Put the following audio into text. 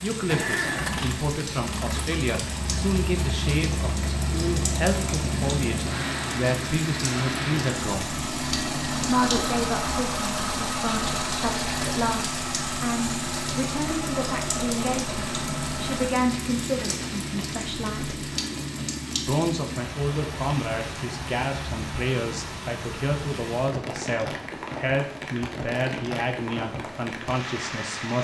Eucalyptus, imported from Australia, soon gave the shade of cool, healthful foliage where previously no trees had grown. Margaret gave up talking to his branches subject at last, and, returning to the fact of the engagement, she began to consider it in some fresh light. Groans of my older comrade, whose gasps and prayers I could hear through the walls of the cell, helped me bear the agony until consciousness